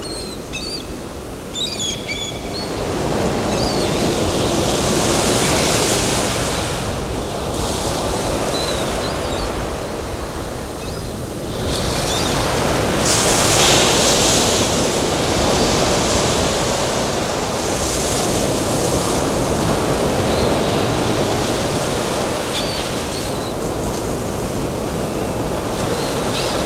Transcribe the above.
(no speech)